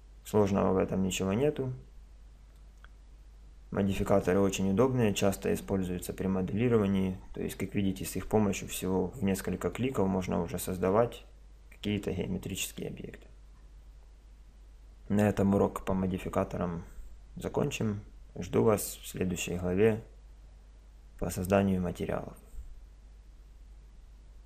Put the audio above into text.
Сложного в этом ничего нету. Модификаторы очень удобные, часто используются при моделировании. То есть, как видите, с их помощью всего в несколько кликов можно уже создавать какие-то геометрические объекты. На этом урок по модификаторам закончим. Жду вас в следующей главе по созданию материалов.